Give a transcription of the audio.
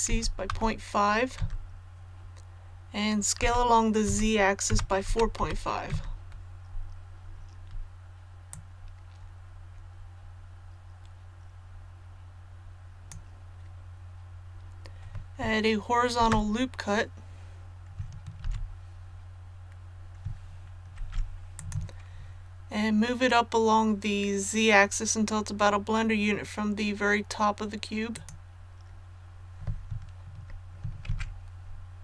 by 0.5 and scale along the z-axis by 4.5. Add a horizontal loop cut and move it up along the z-axis until it's about a blender unit from the very top of the cube.